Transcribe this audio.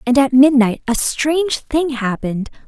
And at midnight, a strange thing happened.